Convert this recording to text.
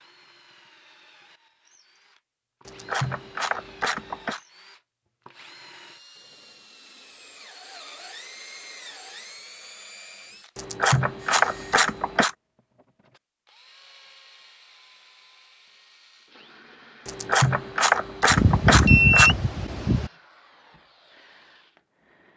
(no speech)